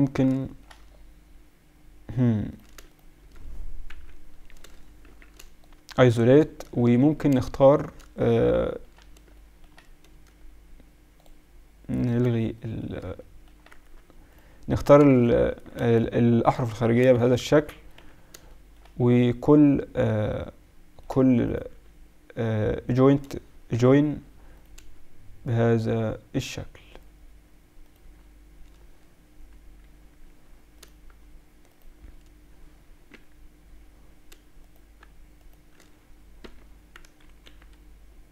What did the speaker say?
ممكن ايزوليت، وممكن نختار نلغي نختار الأحرف الخارجية بهذا الشكل، وكل كل جوين بهذا الشكل.